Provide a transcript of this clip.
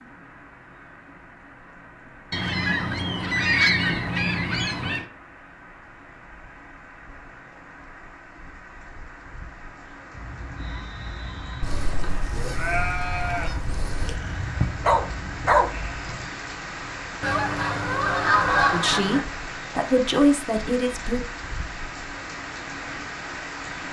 Sheep that rejoice that it is